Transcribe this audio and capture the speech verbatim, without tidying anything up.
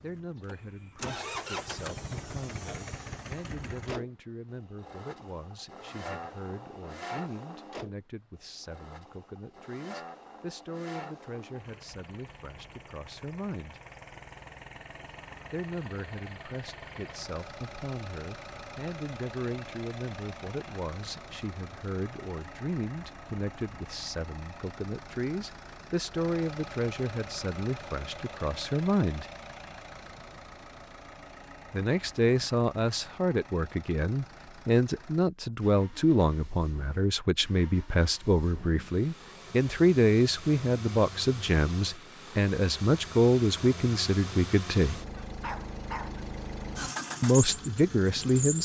Their number had impressed itself upon her, and endeavouring to remember what it was she had heard or dreamed connected with seven cocoa-nut trees, the story of the treasure had suddenly flashed across her mind. Their number had impressed itself upon her, and endeavouring to remember what it was she had heard or dreamed connected with seven cocoa-nut trees, the story of the treasure had suddenly flashed across her mind. The next day saw us hard at work again, and, not to dwell too long upon matters which may be passed over briefly, in three days we had the box of gems, and as much gold as we considered we could take. Most vigorously